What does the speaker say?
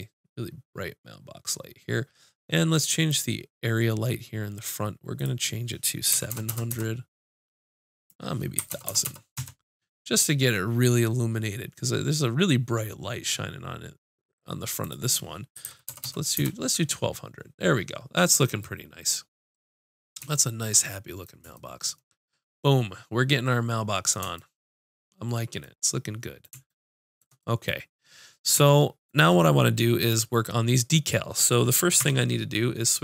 really bright mailbox light here. And let's change the area light here in the front. We're going to change it to 700, maybe 1,000, just to get it really illuminated, because there's a really bright light shining on it on the front of this one. So let's do 1,200. There we go. That's looking pretty nice. That's a nice, happy looking mailbox. Boom. We're getting our mailbox on. I'm liking it. It's looking good. Okay. So now what I want to do is work on these decals. So the first thing I need to do is